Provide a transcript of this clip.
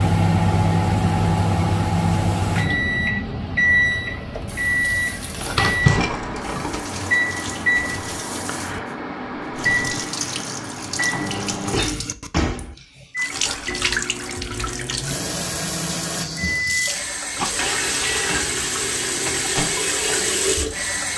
(no speech)